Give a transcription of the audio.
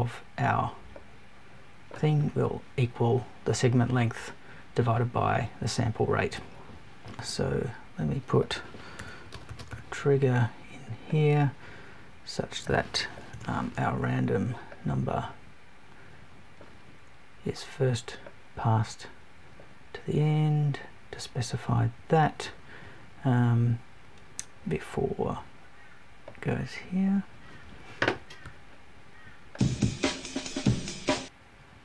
of our thing will equal the segment length divided by the sample rate. So let me put a trigger in here such that our random number is first passed to the end to specify that before it goes here.